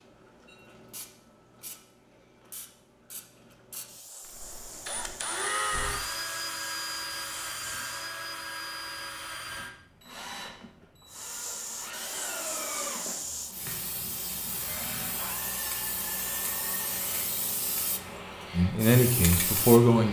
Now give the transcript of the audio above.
In any case, before going